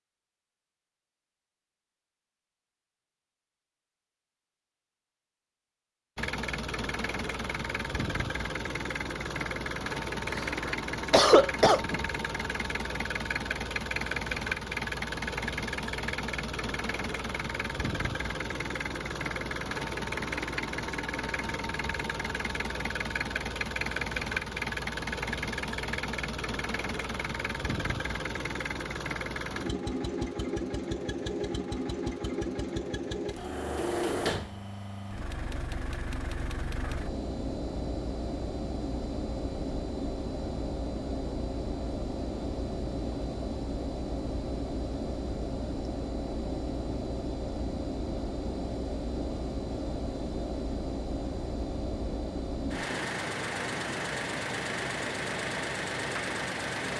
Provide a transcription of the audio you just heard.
(no speech)